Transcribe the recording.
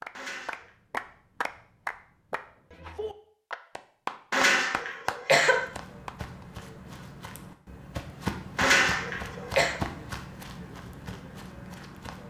(no speech)